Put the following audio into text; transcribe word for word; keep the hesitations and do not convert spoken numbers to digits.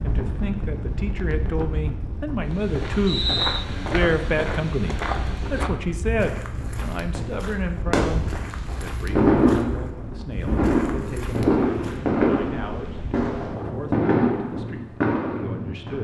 And to think that the teacher had told me, and my mother too, beware of bad company. That's what she said. I'm stubborn and proud. Every snail had taken nine hours to the fourth floor to the street. You understood.